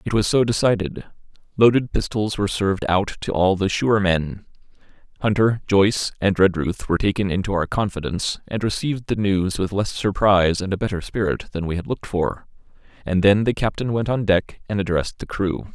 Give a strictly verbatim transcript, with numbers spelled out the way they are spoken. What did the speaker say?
It was so decided. Loaded pistols were served out to all the sure men. Hunter, Joyce, and Redruth were taken into our confidence, and received the news with less surprise and a better spirit than we had looked for. And then the captain went on deck and addressed the crew.